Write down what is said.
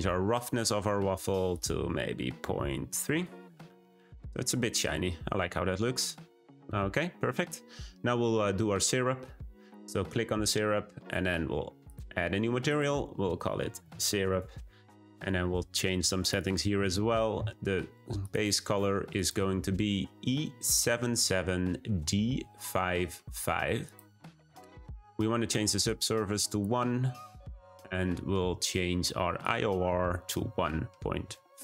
our roughness of our waffle to maybe 0.3. That's a bit shiny. I like how that looks. Okay, perfect. Now we'll do our syrup. So click on the syrup and then we'll add a new material. We'll call it syrup. And then we'll change some settings here as well. The base color is going to be E77D55. We want to change the subsurface to 1. And we'll change our IOR to 1.5.